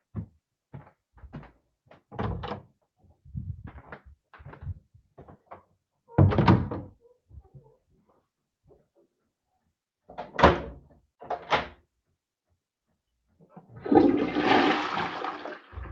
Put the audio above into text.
(no speech)